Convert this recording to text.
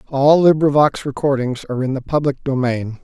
All LibriVox recordings are in the public domain.